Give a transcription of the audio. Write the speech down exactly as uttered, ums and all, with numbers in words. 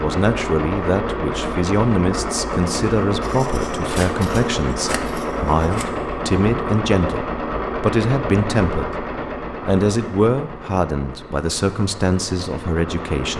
was naturally that which physiognomists consider as proper to fair complexions, mild, timid and gentle, but it had been tempered, and as it were hardened by the circumstances of her education.